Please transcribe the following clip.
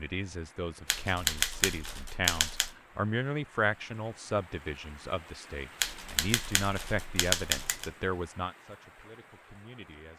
communities, as those of counties, cities, and towns, are merely fractional subdivisions of the state, and these do not affect the evidence that there was not such a political community as